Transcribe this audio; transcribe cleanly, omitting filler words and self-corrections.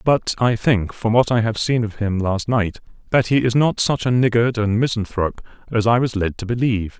but I think, from what I have seen of him last night, that he is not such a niggard and misanthrope as I was led to believe.